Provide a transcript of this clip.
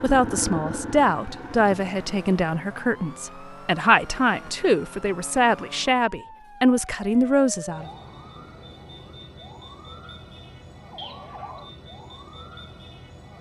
Without the smallest doubt, Diva had taken down her curtains. And high time, too, for they were sadly shabby, and was cutting the roses out of them.